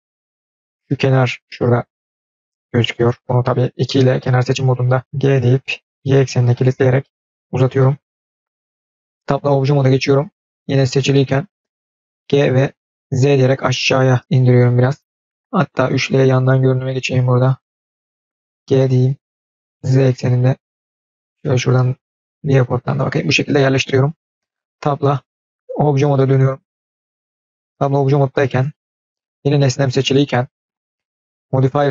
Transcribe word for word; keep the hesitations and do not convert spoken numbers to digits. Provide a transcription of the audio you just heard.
Şu kenar şurada gözüküyor. Bunu tabii iki ile kenar seçim modunda G deyip Y eksenine kilitleyerek uzatıyorum. Tablo obje moda geçiyorum. Yine seçiliyken G ve Z diyerek aşağıya indiriyorum biraz. Hatta üçlüye yandan görünüme geçeyim burada. G diyeyim. Z ekseninde şöyle şuradan viewport'tan da bakayım. Bu şekilde yerleştiriyorum. Tablo obje moda dönüyorum. Tablo obje moddayken yine nesnem seçiliyken Modifier